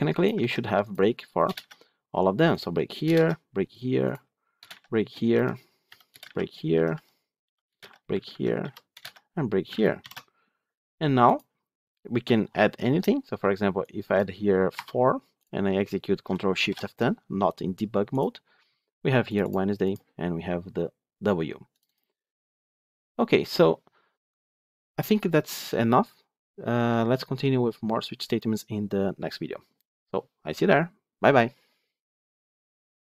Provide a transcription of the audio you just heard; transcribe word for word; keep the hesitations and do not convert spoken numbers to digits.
technically you should have break for all of them. So break here, break here, break here, break here, break here, and break here. And now we can add anything. So for example, if I add here four and I execute control shift F ten, not in debug mode, we have here Wednesday and we have the W. Okay, so I think that's enough. Uh, let's continue with more switch statements in the next video. So I see you there. Bye bye.